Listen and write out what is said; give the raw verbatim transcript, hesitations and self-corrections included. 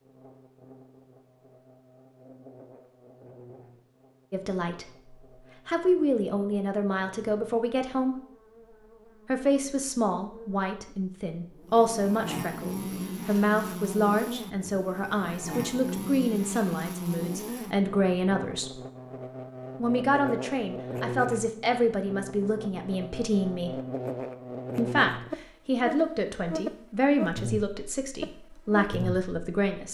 Of delight. Have we really only another mile to go before we get home? Her face was small, white and thin, also much freckled. Her mouth was large, and so were her eyes, which looked green in some lights and moods, and gray in others. When we got on the train, I felt as if everybody must be looking at me and pitying me. In fact, he had looked at twenty, very much as he looked at sixty, lacking a little of the grayness.